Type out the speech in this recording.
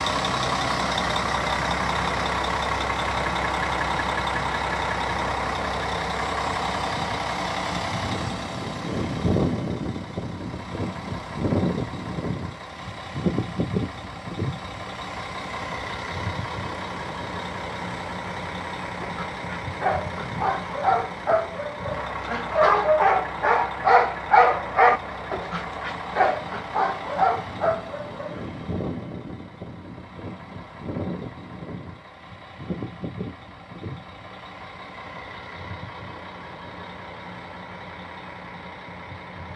(no speech)